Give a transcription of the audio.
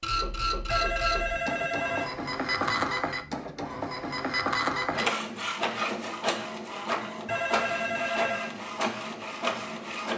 (no speech)